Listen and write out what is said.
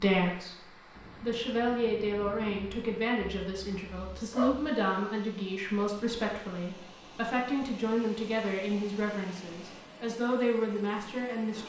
Dance. The Chevalier de Lorraine took advantage of this interval to salute Madame and De Guiche most respectfully, affecting to join them together in his reverences, as though they were the master and mistress of the house.